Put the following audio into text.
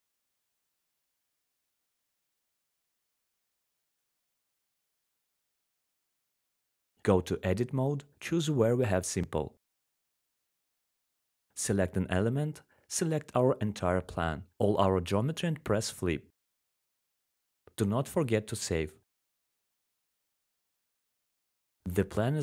Go to Edit mode, choose where we have Simple. Select an element, select our entire plan, all our geometry and press Flip. Do not forget to save. The plan is